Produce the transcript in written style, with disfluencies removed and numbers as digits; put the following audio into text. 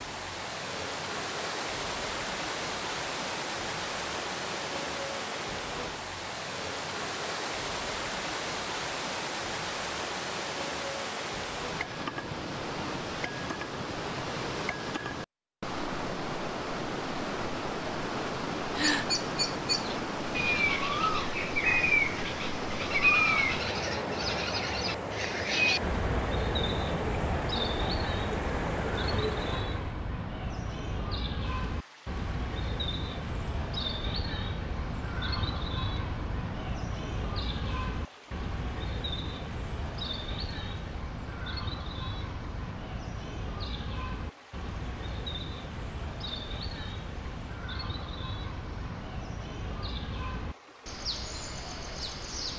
(no speech)